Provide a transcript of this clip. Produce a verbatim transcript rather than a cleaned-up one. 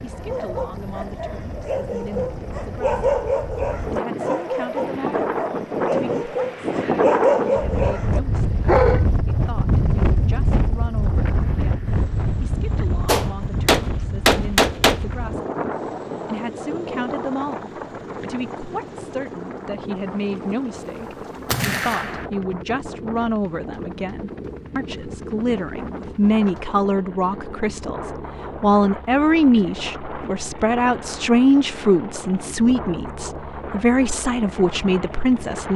He skipped along among the turnips as the wind moved the grass. And had soon counted them all, between twice. He had made notes there. He thought he would just run over them again. He skipped along among the turnips as the wind moved the grass. And had soon counted them all. To be quite certain that he had made no mistake, he thought he would just run over them again. Arches glittering with many-colored rock crystals, while in every niche were spread out strange fruits and sweetmeats, the very sight of which made the princess